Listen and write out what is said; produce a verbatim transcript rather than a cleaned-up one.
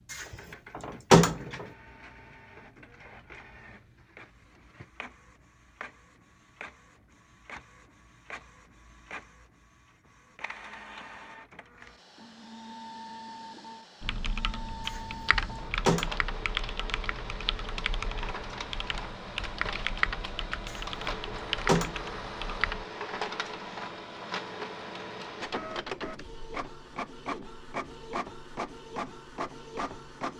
(no speech)